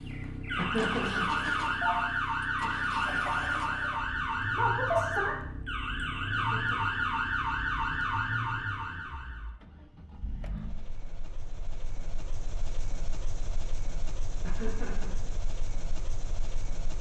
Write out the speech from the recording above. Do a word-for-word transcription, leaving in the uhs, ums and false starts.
(no speech)